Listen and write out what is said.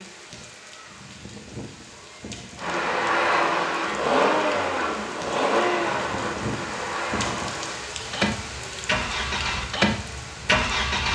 (no speech)